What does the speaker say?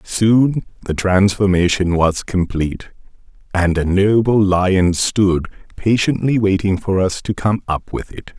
Soon the transformation was complete, and a noble lion stood patiently waiting for us to come up with it.